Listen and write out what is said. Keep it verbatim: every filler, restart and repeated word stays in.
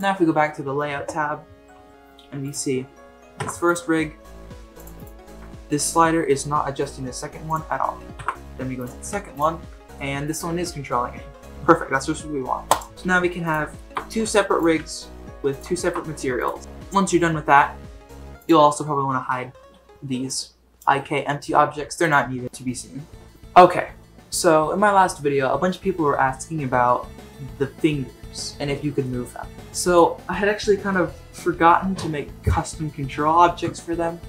Now if we go back to the layout tab and we see this first rig, this slider is not adjusting the second one at all. Then we go into the second one, and this one is controlling it. Perfect, that's just what we want. So now we can have two separate rigs with two separate materials. Once you're done with that, you'll also probably want to hide these I K empty objects. They're not needed to be seen. Okay, so in my last video, a bunch of people were asking about the fingers and if you could move them. So I had actually kind of forgotten to make custom control objects for them.